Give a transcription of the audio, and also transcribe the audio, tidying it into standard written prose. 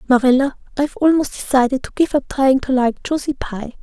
Marilla, I've almost decided to give up trying to like Josie Pye.